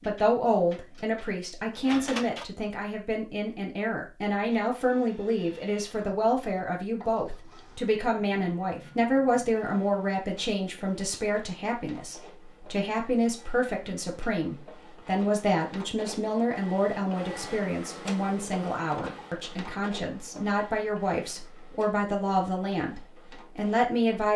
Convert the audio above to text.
But though old and a priest, I can submit to think I have been in an error, and I now firmly believe it is for the welfare of you both to become man and wife. Never was there a more rapid change from despair to happiness perfect and supreme, than was that which Miss Milner and Lord Elmwood experienced in one single hour. Church and conscience, not by your wife's or by the law of the land. And let me advise